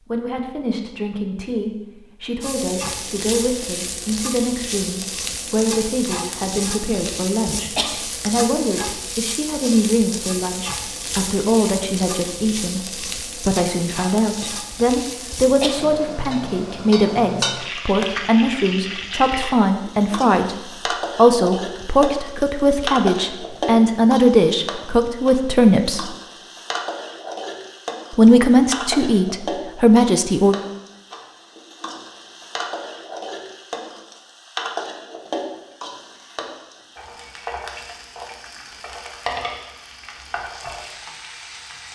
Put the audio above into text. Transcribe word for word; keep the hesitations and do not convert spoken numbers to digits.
When we had finished drinking tea, she told us to go with her into the next room, where the tables had been prepared for lunch, and I wondered if she had any room for lunch after all that she had just eaten. But I soon found out. Then there was a sort of pancake made of eggs, pork and mushrooms chopped fine and fried. Also, pork cooked with cabbage, and another dish cooked with turnips. When we commenced to eat, Her Majesty ordered